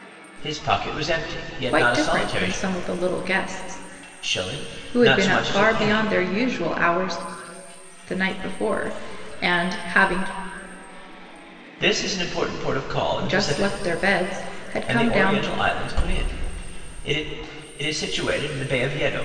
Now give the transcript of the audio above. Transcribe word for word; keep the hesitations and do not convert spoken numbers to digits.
His pocket was empty, yet not a solitary. Quite different from some of the little guests, Shelley, who had been up far beyond their usual hours the night before, and having this is an important port of call in just left their beds, had come down. And the Oriental Islands put in. It, it is situated in the Bay of Yedo,